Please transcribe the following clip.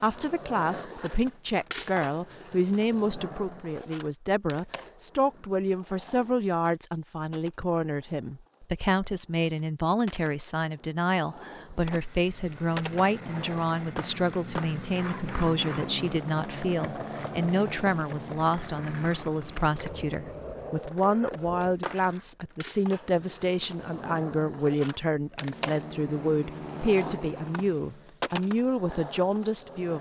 After the class, the pink-checked girl, whose name most appropriately was Deborah, stalked William for several yards and finally cornered him. The Countess made an involuntary sign of denial, but her face had grown white and drawn with the struggle to maintain the composure that she did not feel, and no tremor was lost on the merciless prosecutor. With one wild glance at the scene of devastation and anger, William turned and fled through the wood. Appeared to be a mule with a jaundiced view of